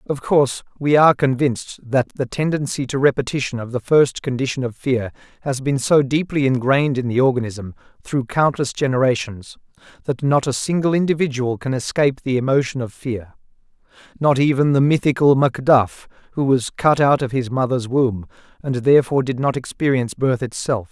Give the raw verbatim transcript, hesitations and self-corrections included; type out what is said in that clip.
Of course, we are convinced that the tendency to repetition of the first condition of fear has been so deeply ingrained in the organism through countless generations that not a single individual can escape the emotion of fear. Not even the mythical Macduff, who was cut out of his mother's womb and therefore did not experience birth itself.